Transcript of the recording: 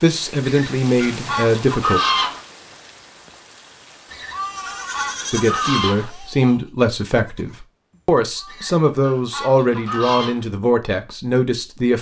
This evidently made difficult. To get feebler seemed less effective. Of course, some of those already drawn into the vortex noticed the